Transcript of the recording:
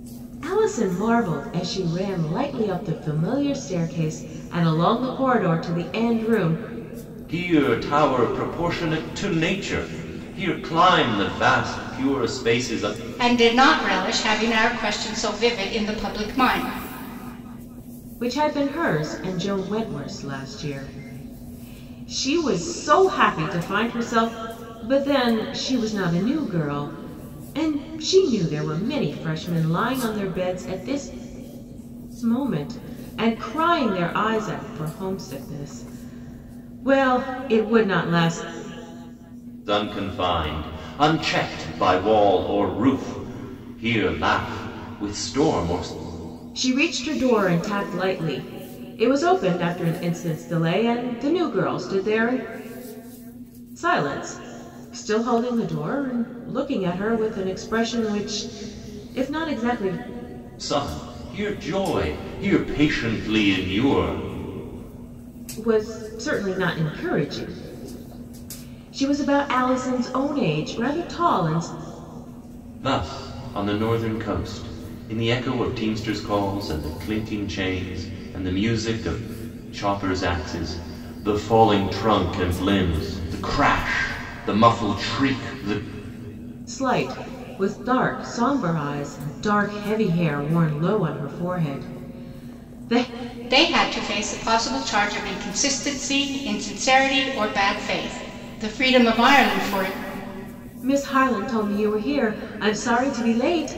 Allison marveled as she ran lightly up the familiar staircase and along the corridor to the end room. Dear tower proportionate to nature, here climb the vast, pure spaces of... And did not relish having our question so vivid in the public mind. Which had been hers and Joan Wentworth's last year. She was so happy to find herself, but then she was not a new girl, and she knew there were many freshmen lying on their beds at this moment and crying their eyes out for homesickness. Well, it would not last. Unconfined, unchecked by wall or roof, here laugh with storm or... She reached her door and tapped lightly. It was opened after an instant's delay, and the new girl stood there in silence, still holding the door and looking at her with an expression which, if not exactly... Son, here joy, here patiently endure, was certainly not encouraging. She was about Allison's own age, rather tall and... Thus, on the northern coast, in the echo of teamsters' calls and the clinking chains and the music of choppers' axes, the falling trunk and limbs, the crash, the muffled shriek, the... Slight, with dark, somber eyes and dark, heavy hair worn low on her forehead. They had to face the possible charge of inconsistency, insincerity, or bad faith. The Freedom of Ireland for it. Miss Harlan told me you were here. I'm sorry to be late.